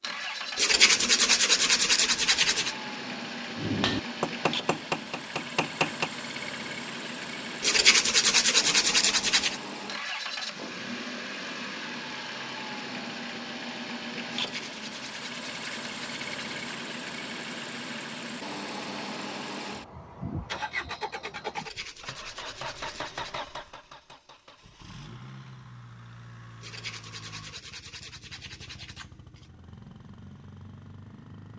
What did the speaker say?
(no speech)